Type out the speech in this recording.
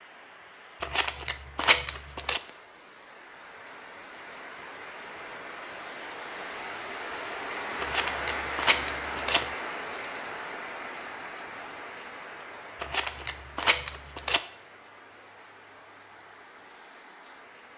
(no speech)